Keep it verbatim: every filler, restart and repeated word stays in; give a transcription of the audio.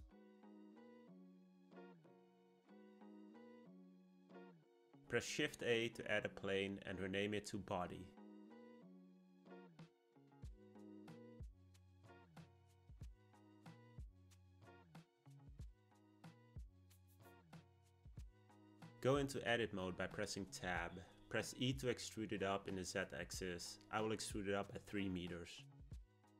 Press Shift A to add a plane and rename it to Body. Go into edit mode by pressing Tab. Press E to extrude it up in the Z axis. I will extrude it up at three meters.